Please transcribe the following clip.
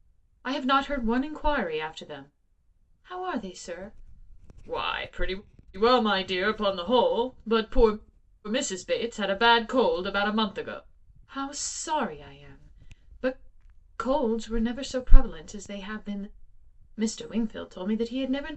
I have not heard one inquiry after them. How are they, sir?" "Why, pretty well, my dear, upon the whole; but poor Mrs. Bates had a bad cold about a month ago." "How sorry I am! But colds were never so prevalent as they have been. Mr. Wingfield told me that he had never